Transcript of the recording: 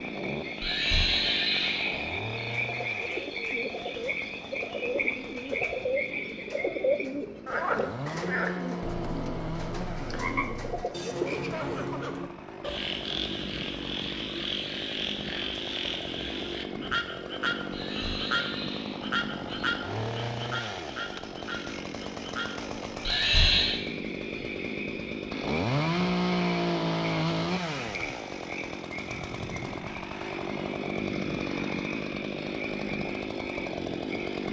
(no speech)